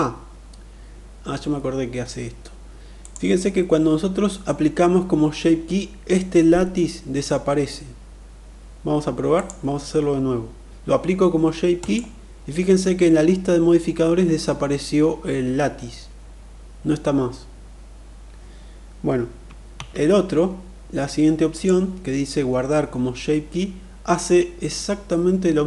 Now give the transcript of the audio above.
Yo me acordé que hace esto. Fíjense que cuando nosotros aplicamos como Shape Key, este látiz desaparece. Vamos a probar, vamos a hacerlo de nuevo. Lo aplico como Shape Key y fíjense que en la lista de modificadores desapareció el látiz. No está más. Bueno, el otro, la siguiente opción que dice guardar como Shape Key, hace exactamente lo mismo.